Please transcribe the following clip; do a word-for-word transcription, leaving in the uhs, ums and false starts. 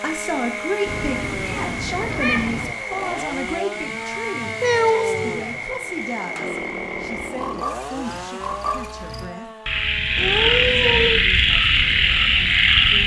I saw a great big cat sharpening his paws on a great big tree. Just the way Pussy does. She said as soon as she could catch her breath.